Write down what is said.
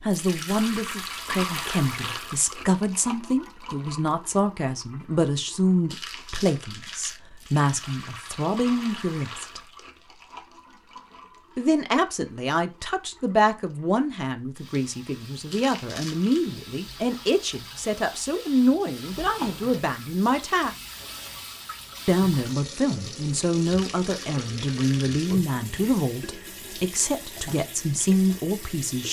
Has the wonderful Craig Kemble discovered something? It was not sarcasm, but assumed playfulness, masking a throbbing curiosity. Then absently I touched the back of one hand with the greasy fingers of the other, and immediately an itching set up so annoying that I had to abandon my task. Down there but film, and so no other errand to bring the lean man to the vault, except to get some seams or pieces